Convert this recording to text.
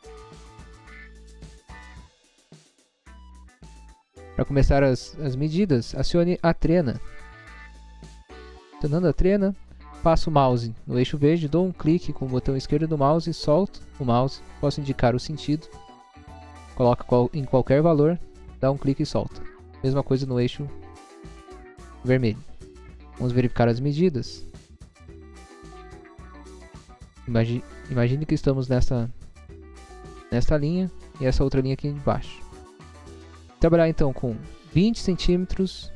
Para começar as medidas, acione a trena. Acionando a trena, passo o mouse no eixo verde, dou um clique com o botão esquerdo do mouse e solto o mouse. Posso indicar o sentido, coloca em qualquer valor, dá um clique e solta. Mesma coisa no eixo vermelho. Vamos verificar as medidas. Imagine que estamos nesta linha e essa outra linha aqui embaixo. Trabalhar então com 20 centímetros